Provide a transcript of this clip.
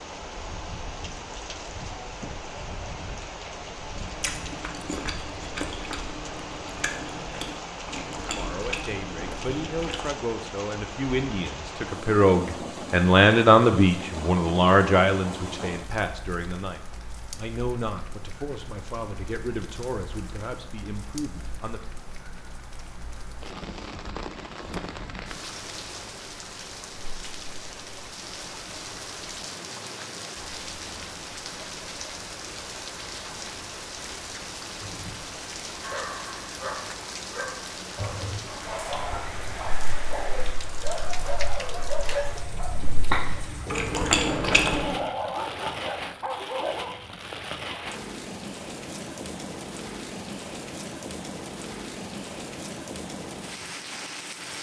Tomorrow at daybreak, Benito, Fragoso, and a few Indians took a pirogue and landed on the beach of one of the large islands which they had passed during the night. I know not, but to force my father to get rid of Torres would perhaps be imprudent on the...